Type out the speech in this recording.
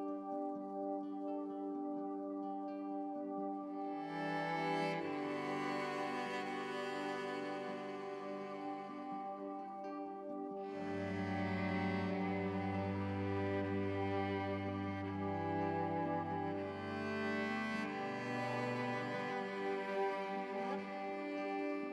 (no speech)